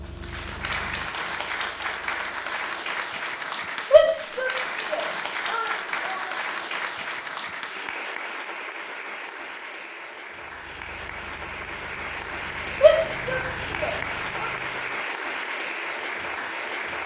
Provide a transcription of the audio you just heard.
(no speech)